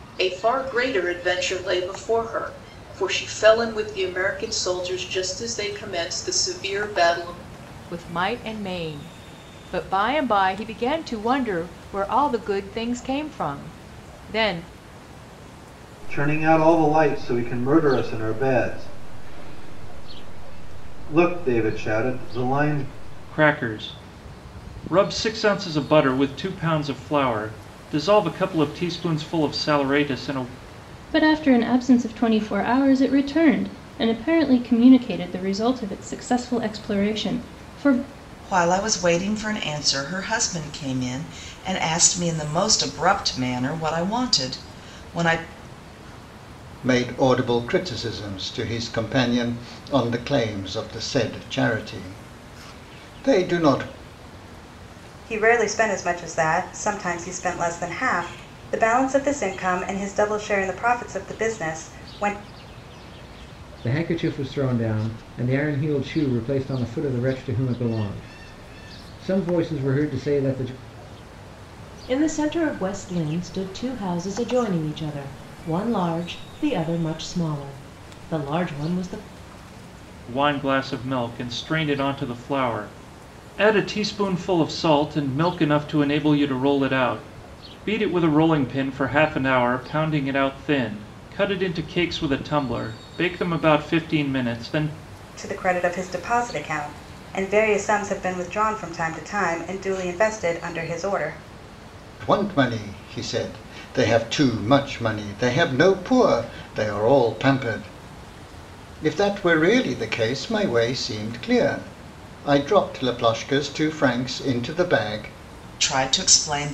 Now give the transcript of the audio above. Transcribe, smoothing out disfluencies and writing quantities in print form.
A far greater adventure lay before her, for she fell in with the American soldiers just as they commenced the severe battle with might and main. But by and by he began to wonder where all the good things came from. Then, turning out all the lights so he can murder us in our beds. Look, David shouted, the lines. Crackers. Rub 6 ounces of butter with 2 pounds of flour. Dissolve a couple of teaspoonsful of saleratus in a... But after an absence of 24 hours it returned, and apparently communicated the result of its successful exploration. For while I was waiting for an answer, her husband came in and asked me in the most abrupt manner what I wanted. When I made audible criticisms to his companion on the claims of the said charity. They do not... He rarely spent as much as that. Sometimes he spent less than half. The balance of this income and his double share in the profits of the business went... The handkerchief was thrown down, and the iron-heeled shoe replaced on the foot of the wretch to whom it belonged. Some voices were heard to say that the... In the center of West Lynne stood 2 houses adjoining each other, one large, the other much smaller. The large one was the wine glass of milk, and strained it onto the flour. Add a teaspoonful of salt and milk enough to enable you to roll it out. Beat it with a rolling pin for half an hour, pounding it out thin. Cut it into cakes with a tumbler. Bake them about 15 minutes, then... To the credit of his deposit account, and various sums have been withdrawn from time to time and duly invested under his order. Want money, he said. They have too much money. They have no poor. They are all pampered. If that were really the case, my way seemed clear. I dropped Laploshka's 2 francs into the bag, tried to explain